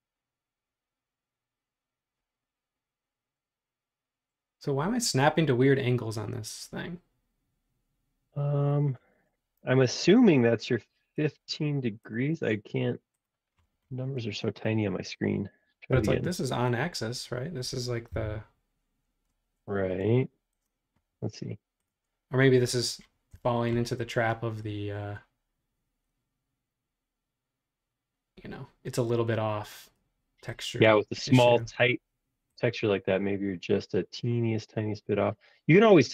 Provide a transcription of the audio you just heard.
So why am I snapping to weird angles on this thing? I'm assuming that's your 15 degrees. I can't. Numbers are so tiny on my screen. But it's like this is on axis, right? This is like the. Right. Let's see. Or maybe this is falling into the trap of the. You know, it's a little bit off texture. Yeah, with the small, tight texture like that, maybe you're just a tiniest bit off. You can always